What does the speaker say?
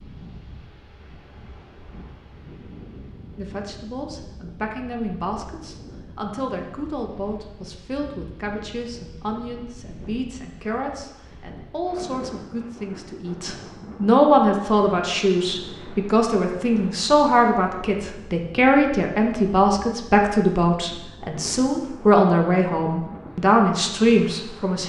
The vegetables and packing them in baskets until their good old boat was filled with cabbages and onions and beets and carrots and all sorts of good things to eat. No one had thought about shoes, because they were thinking so hard about Kit. They carried their empty baskets back to the boat and soon were on their way home. Down in streams from a